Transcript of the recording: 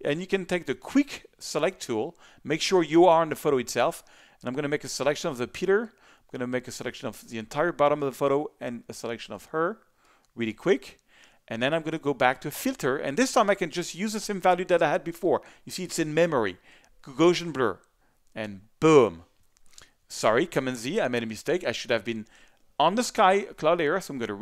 and you can take the quick select tool, make sure you are in the photo itself, and I'm going to make a selection of the Peter. I'm going to make a selection of the entire bottom of the photo and a selection of her really quick. And then I'm going to go back to filter, and this time I can just use the same value that I had before. You see it's in memory, Gaussian blur, and boom. Sorry, Command Z, I made a mistake. I should have been on the sky cloud layer, so I'm going to